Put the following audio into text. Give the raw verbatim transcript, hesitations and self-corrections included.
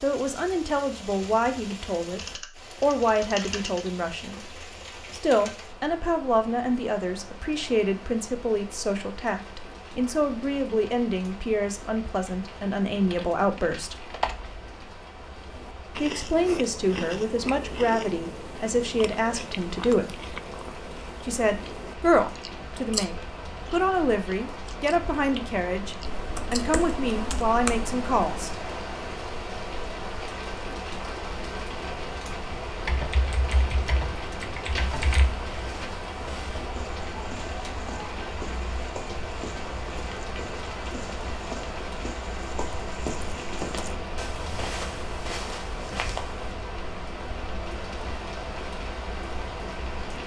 so it was unintelligible why he had told it, or why it had to be told in Russian. Still, Anna Pavlovna and the others appreciated Prince Hippolyte's social tact in so agreeably ending Pierre's unpleasant and unamiable outburst. He explained this to her with as much gravity as if she had asked him to do it. She said, "Girl," to the maid, "put on a livery, get up behind the carriage, and come with me while I make some calls."